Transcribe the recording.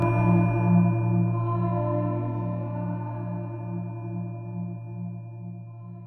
(no speech)